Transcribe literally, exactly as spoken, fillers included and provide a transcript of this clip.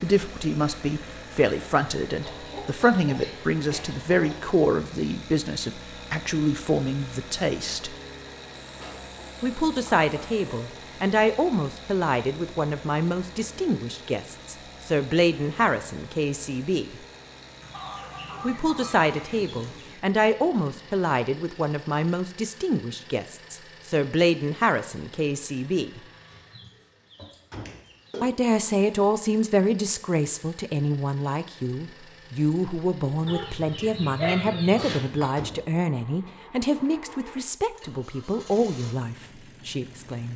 the difficulty must be fairly fronted, and the fronting of it brings us to the very core of the business of actually forming the taste. We pulled aside a table, and I almost collided with one of my most distinguished guests, Sir Bladen Harrison, K C B. We pulled aside a table, and I almost collided with one of my most distinguished guests, Sir Bladen Harrison, K C B. I dare say it all seems very disgraceful to anyone like you, you who were born with plenty of money and have never been obliged to earn any, and have mixed with respectable people all your life, she exclaimed.